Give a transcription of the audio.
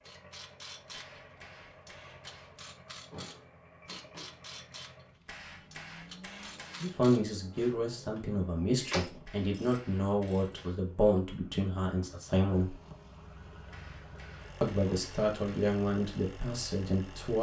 She found Mrs. Gilroy something of a mystery and did not know what was the bond between her and Sir Simon. By the startled young man into the passage and toward